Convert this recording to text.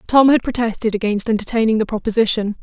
Tom had protested against entertaining the proposition,